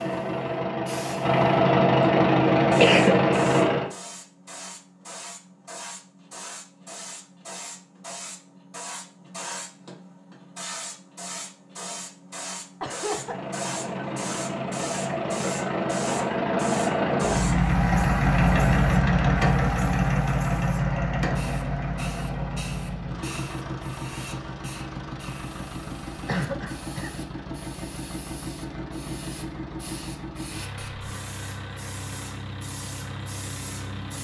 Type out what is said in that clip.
(no speech)